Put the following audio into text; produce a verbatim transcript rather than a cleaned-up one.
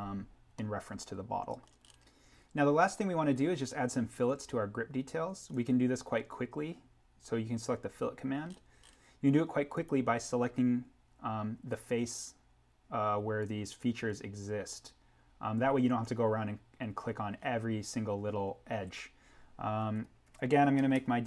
um, in reference to the bottle. Now the last thing we want to do is just add some fillets to our grip details. We can do this quite quickly, so you can select the fillet command. You can do it quite quickly by selecting um, the face uh, where these features exist. Um, that way you don't have to go around and, and click on every single little edge. Um, again, I'm going to make my